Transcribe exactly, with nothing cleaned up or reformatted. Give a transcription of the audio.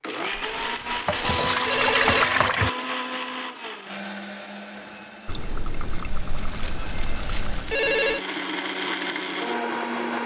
(no speech)